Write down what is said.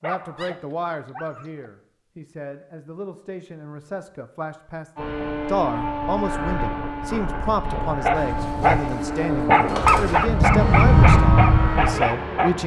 We'll have to break the wires above here, he said, as the little station in Reseska flashed past them. Dar, almost winded, seemed propped upon his legs rather than standing there. Better begin to step lively, Star, he said, reaching